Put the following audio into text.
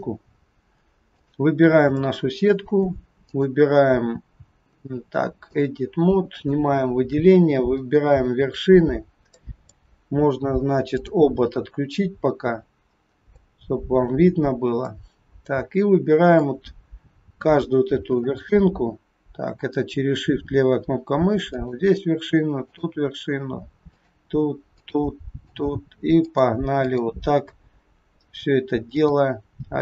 Выбираем нашу сетку, выбираем так, Edit Mode, снимаем выделение, выбираем вершины. Можно, значит, обод отключить пока, чтобы вам видно было. Так, и выбираем вот каждую вот эту вершинку. Так, это через Shift левая кнопка мыши. Вот здесь вершину, тут вершину, тут. И погнали вот так все это дело.